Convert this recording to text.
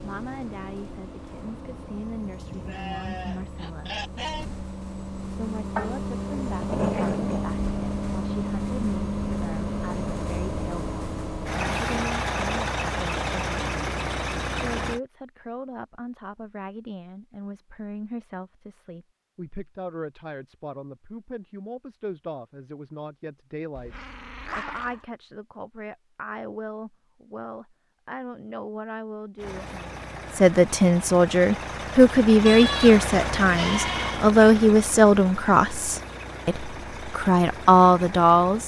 Mama and Daddy said the kittens could stay in the nursery for now until Marcella. So Marcella took them back to the house in the basket while she hunted names for them out of a fairy tale book. Boots had curled up on top of Raggedy Ann and was purring herself to sleep. We picked out a retired spot on the poop and Eumolpus dozed off as it was not yet daylight. If I catch the culprit, I will, well, I don't know what I will do, said the tin soldier, who could be very fierce at times, although he was seldom cross. Cried all the dolls.